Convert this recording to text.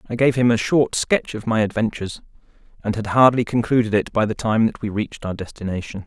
I gave him a short sketch of my adventures, and had hardly concluded it by the time that we reached our destination.